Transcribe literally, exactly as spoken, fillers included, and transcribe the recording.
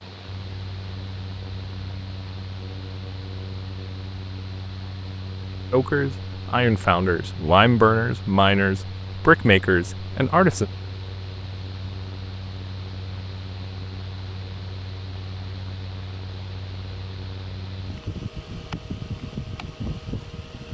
stokers, iron founders, lime burners, miners, brick makers, and artisans.